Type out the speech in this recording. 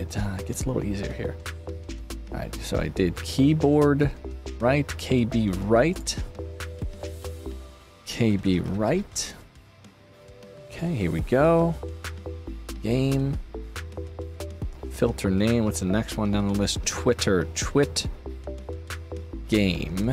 It gets a little easier here. All right, so I did keyboard right, KB right, KB right. Okay, here we go. Game. Filter name. What's the next one down the list? Twitter. Twit game.